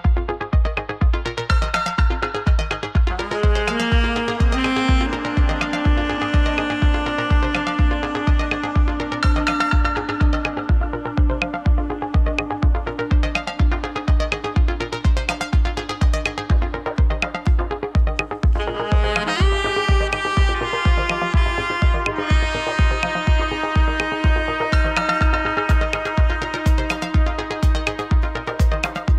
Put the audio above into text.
(no speech)